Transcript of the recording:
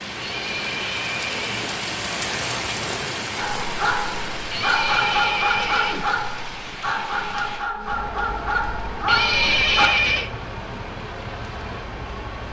(no speech)